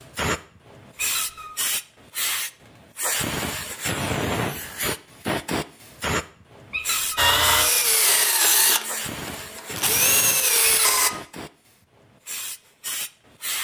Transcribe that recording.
(no speech)